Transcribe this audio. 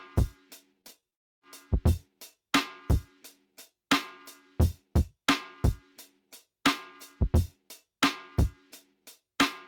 (no speech)